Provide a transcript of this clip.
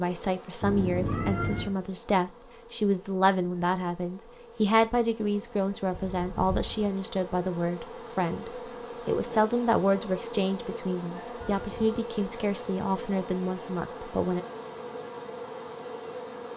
by sight for some years, and since her mother's death (she was 11 when that happened), he had by degrees grown to represent all that she understood by the word "friend." It was seldom that words were exchanged between them. The opportunity came scarcely oftener than once a month, but when